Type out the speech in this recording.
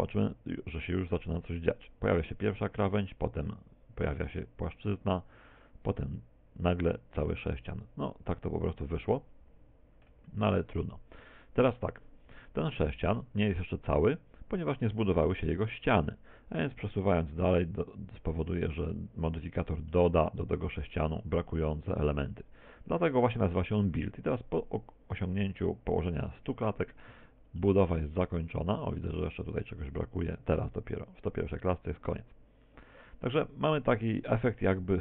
Patrzymy, że się już zaczyna coś dziać. Pojawia się pierwsza krawędź, potem pojawia się płaszczyzna, potem nagle cały sześcian. No, tak to po prostu wyszło, no ale trudno. Teraz tak, ten sześcian nie jest jeszcze cały, ponieważ nie zbudowały się jego ściany, a więc przesuwając dalej spowoduje, że modyfikator doda do tego sześcianu brakujące elementy. Dlatego właśnie nazywa się on build. I teraz po osiągnięciu położenia 100 klatek budowa jest zakończona. O, widzę, że jeszcze tutaj czegoś brakuje. Teraz dopiero w 101 klatce jest koniec. Także mamy taki efekt, jakby